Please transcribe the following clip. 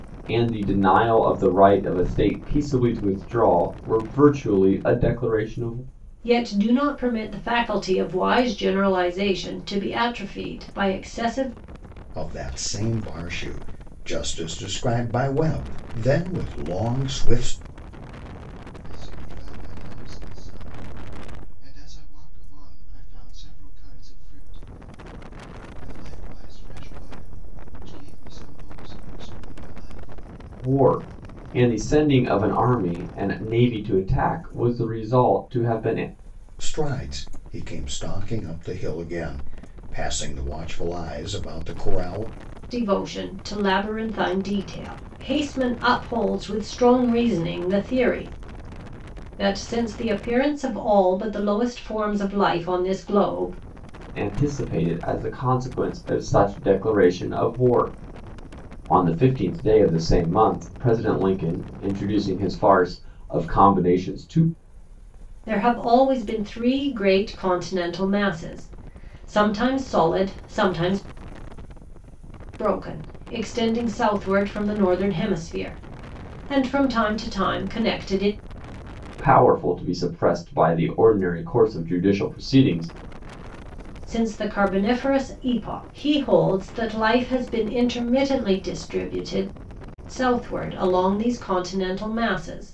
and the denial of the right of a state peaceably to withdraw were virtually a declaration of war. Yet do not permit the faculty of wise generalization to be atrophied by excessive of that same Varshu, just as described by Webb, then with long, swift. And as I walked along, I found several kinds of fruit, and likewise fresh water, which gave me some hopes of restoring my life. War and the sending of an army and navy to attack was the result to have been in. Strides, he came stalking up the hill again, passing the watchful eyes about the corral. Devotion to labyrinthine detail. Haseman upholds with strong reasoning the theory that since the appearance of all but the lowest forms of life on this globe anticipated as the consequence of such declaration of war. On the 15th day of the same month, President Lincoln, introducing his farce of combinations 2. There have always been 3 great continental masses, sometimes solid, sometimes broken, extending southward from the northern hemisphere, and from time to time connected it. Powerful to be suppressed by the ordinary course of judicial proceedings. Since the Carboniferous epoch, he holds that life has been intermittently distributed southward along these continental masses,